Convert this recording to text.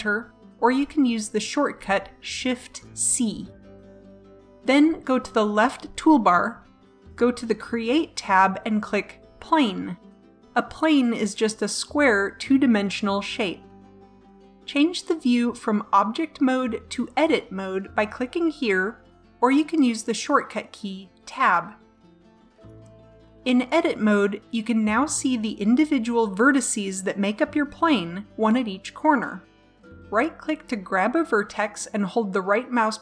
Enter, or you can use the shortcut Shift-C. Then go to the left toolbar, go to the Create tab and click Plane. A plane is just a square two-dimensional shape. Change the view from Object Mode to Edit Mode by clicking here, or you can use the shortcut key Tab. In Edit Mode, you can now see the individual vertices that make up your plane, one at each corner. Right-click to grab a vertex and hold the right mouse